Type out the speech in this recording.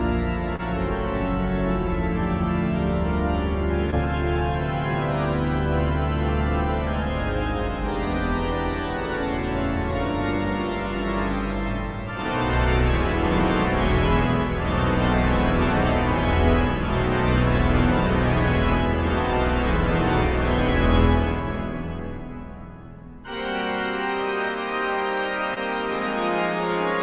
(no speech)